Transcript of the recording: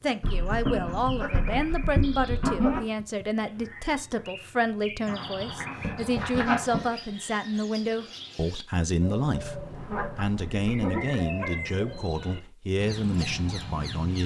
Thank you, I will, all of it, and the bread and butter too, he answered in that detestable, friendly tone of voice, as he drew himself up and sat in the window. As in the life. And again did Job Caudle hear of the missions of bygone years.